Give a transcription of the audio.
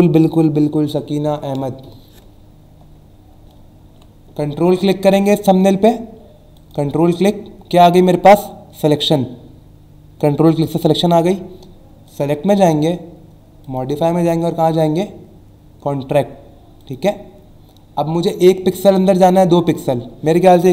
बिल्कुल Sakina Ahmad. Control click करेंगे thumbnail पे, कंट्रोल क्लिक, क्या आ गई मेरे पास, सिलेक्शन। कंट्रोल क्लिक से सिलेक्शन आ गई। सेलेक्ट में जाएंगे, मॉडिफाई में जाएंगे और कहाँ जाएंगे, कॉन्ट्रैक्ट। ठीक है, अब मुझे 1 पिक्सल अंदर जाना है, 2 पिक्सल, मेरे ख्याल से